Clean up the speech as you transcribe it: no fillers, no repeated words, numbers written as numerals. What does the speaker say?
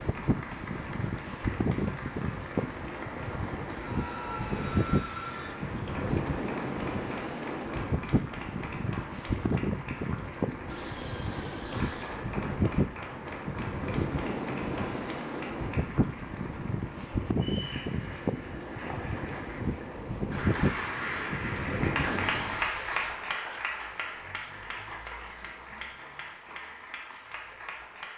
(no speech)